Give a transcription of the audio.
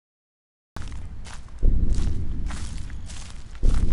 (no speech)